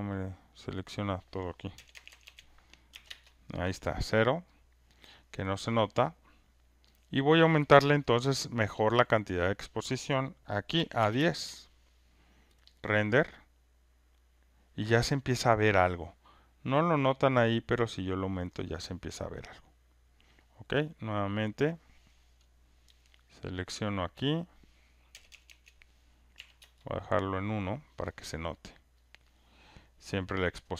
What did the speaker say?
me selecciona todo aquí. Ahí está, 0, que no se nota. Y voy a aumentarle entonces mejor la cantidad de exposición aquí a 10. Render. Y ya se empieza a ver algo. No lo notan ahí, pero si yo lo aumento ya se empieza a ver algo. Ok, nuevamente selecciono aquí. Voy a dejarlo en 1 para que se note. Siempre la exposición.